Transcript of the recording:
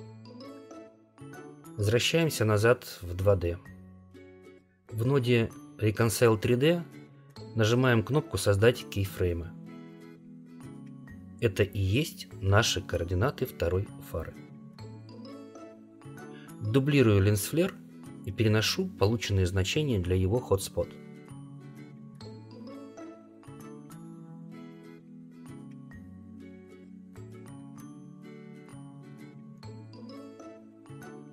Возвращаемся назад в 2D. В ноде Reconcile 3D нажимаем кнопку «Создать кейфреймы». Это и есть наши координаты второй фары. Дублирую LensFlare и переношу полученные значения для его hotspot.